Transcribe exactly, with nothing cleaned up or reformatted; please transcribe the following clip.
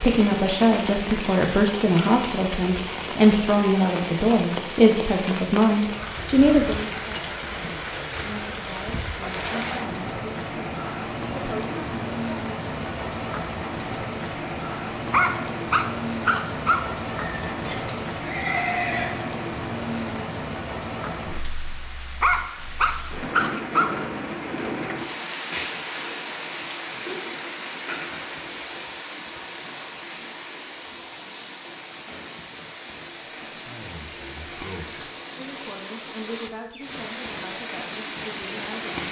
picking up a shell just before it bursts in a hospital tent and throwing it out of the door is presence of mind. She made a very The recording, and was about to be sent to the House of Records, receiving evidence